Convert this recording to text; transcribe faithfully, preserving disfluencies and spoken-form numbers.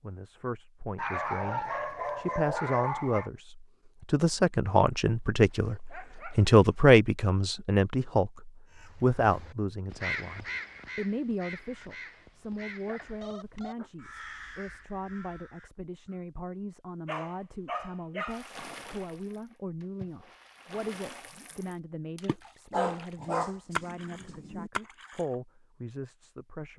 When this first point is drained, she passes on to others, to the second haunch in particular, until the prey becomes an empty hulk, without losing its outline. It may be artificial, some old war trail of the Comanches, erst trodden by their expeditionary parties on the Marad to Tamaulipas, Coahuila, or New Leon. What is it? Demanded the major, springing ahead of the others and riding up to the tracker. Cole resists the pressure